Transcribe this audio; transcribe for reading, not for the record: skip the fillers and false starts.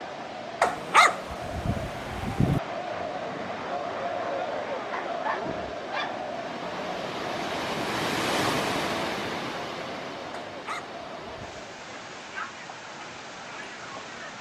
(no speech)